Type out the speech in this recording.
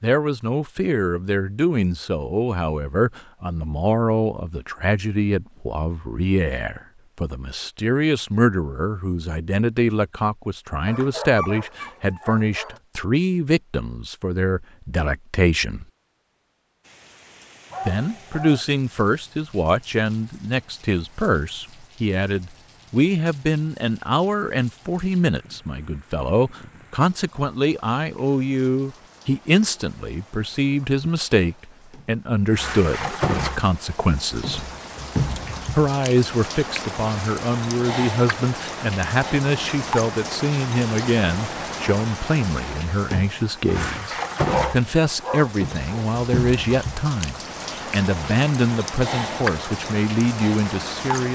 There was no fear of their doing so, however, on the morrow of the tragedy at Poivriere, for the mysterious murderer whose identity Lecoq was trying to establish had furnished 3 victims for their delectation. Then, producing first his watch and next his purse, he added: "We have been an hour and 40 minutes, my good fellow, consequently I owe you—" He instantly perceived his mistake and understood its consequences. Her eyes were fixed upon her unworthy husband, and the happiness she felt at seeing him again shone plainly in her anxious gaze. Confess everything while there is yet time, and abandon the present course which may lead you into serious